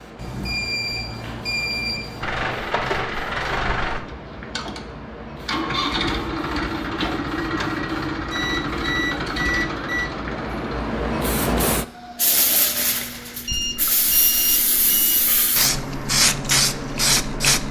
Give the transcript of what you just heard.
(no speech)